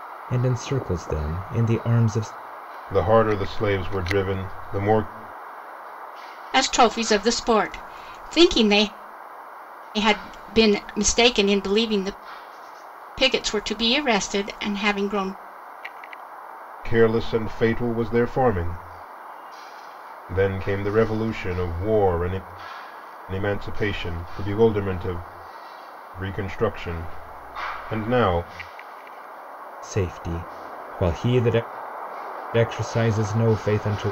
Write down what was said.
and encircles them in the arms of... The harder the slaves were driven, the more... as trophies of the sport, thinking they had been mistaken in believing the pickets were to be arrested, and having grown careless and fatal was their farming. Then came the revolution of war and emancipation, the bewilderment of Reconstruction, and now safety, while he that exercises no faith unto